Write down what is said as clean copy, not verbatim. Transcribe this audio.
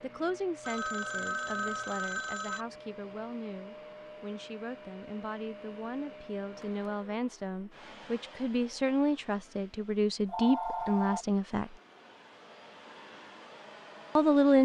The closing sentences of this letter, as the housekeeper well knew when she wrote them, embodied the one appeal to Noel Vanstone which could be certainly trusted to produce a deep and lasting effect. All the little